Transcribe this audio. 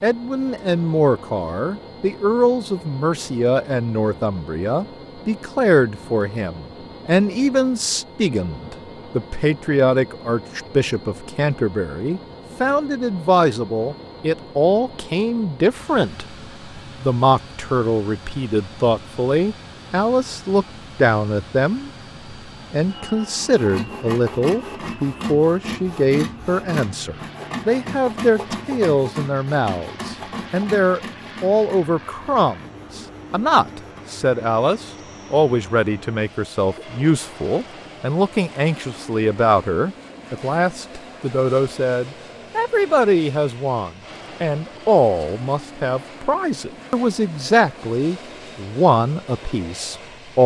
Edwin and Morcar, the Earls of Mercia and Northumbria, declared for him, and even Stigand, the patriotic Archbishop of Canterbury, found it advisable. It all came different. The Mock Turtle repeated thoughtfully. Alice looked down at them and considered a little before she gave her answer. They have their tails in their mouths, and they're all over crumbs. I'm not, said Alice, always ready to make herself useful, and looking anxiously about her. At last the Dodo said, everybody has one, and all must have prizes. There was exactly one apiece